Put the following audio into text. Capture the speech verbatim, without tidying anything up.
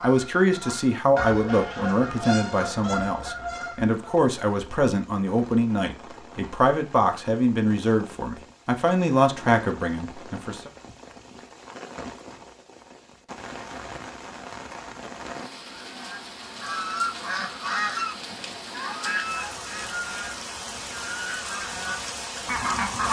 I was curious to see how I would look when represented by someone else, and of course I was present on the opening night, a private box having been reserved for me. I finally lost track of Brigham, and for some